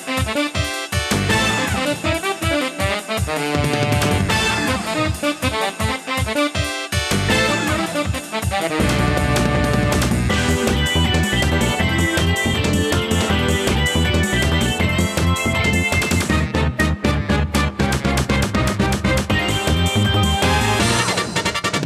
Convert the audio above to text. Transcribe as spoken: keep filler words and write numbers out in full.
(no speech)